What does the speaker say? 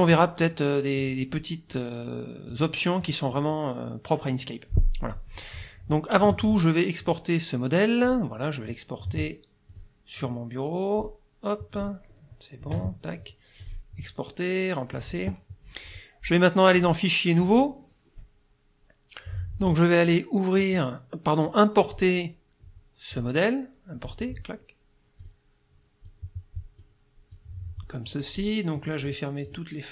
On verra peut-être des petites options qui sont vraiment propres à Inkscape. Voilà. Donc avant tout, je vais exporter ce modèle. Voilà, je vais l'exporter sur mon bureau. Hop, c'est bon, tac. Exporter, remplacer. Je vais maintenant aller dans Fichier nouveau. Donc je vais aller importer ce modèle. Importer, clac. Comme ceci. Donc là, je vais fermer toutes les